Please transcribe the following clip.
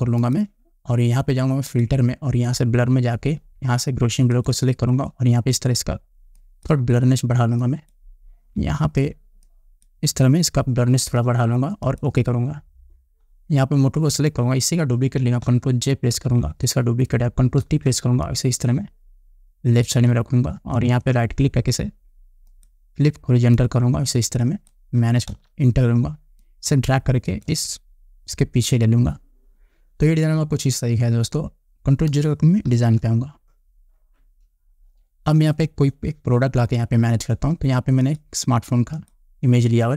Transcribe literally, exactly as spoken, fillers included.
कर लूँगा मैं और यहाँ पे जाऊँगा मैं फिल्टर में और यहाँ से ब्लर में जाके यहाँ से गॉसियन ब्लर को सिलेक्ट करूँगा और यहाँ पे इस तरह इसका थोड़ा ब्लरनेस बढ़ा लूँगा मैं। यहाँ पे इस तरह मैं इसका ब्लरनेस थोड़ा बढ़ा लूँगा और ओके करूँगा। यहाँ पे मोटो को सिलेक्ट करूँगा, इसी का डुप्लीकेट लेगा, कंट्रोल जे प्रेस करूँगा तो इसका डुप्लीकेट है, कंट्रोल टी प्रेस करूँगा, इसे इस तरह मैं लेफ्ट साइड में रखूँगा और यहाँ पे राइट क्लिक करके इसे फ्लिप हॉरिजॉन्टल करूँगा, इसे इस तरह मैं मैनेज इंटर करूँगा, इसे ड्रैग करके इस इसके पीछे ले लूँगा। तो ये डिज़ाइन में कुछ इस तरीके है दोस्तों। कंट्रोल जीरो करके मैं डिज़ाइन पे आऊँगा। अब मैं यहाँ पे कोई एक प्रोडक्ट ला के यहाँ पे मैनेज करता हूँ। तो यहाँ पे मैंने स्मार्टफोन का इमेज लिया हुआ